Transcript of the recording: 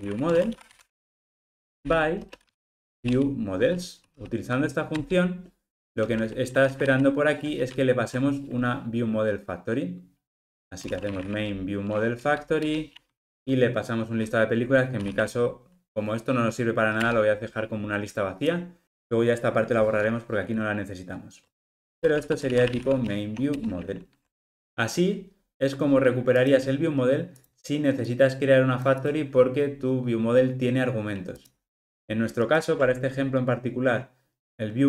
view model by view models. Utilizando esta función, lo que nos está esperando por aquí es que le pasemos una view model factory. Así que hacemos main view model factory y le pasamos un listado de películas que en mi caso, como esto no nos sirve para nada, lo voy a dejar como una lista vacía. Luego ya esta parte la borraremos porque aquí no la necesitamos. Pero esto sería de tipo main view model. Así es como recuperarías el view model si necesitas crear una factory porque tu view model tiene argumentos. En nuestro caso, para este ejemplo en particular, el view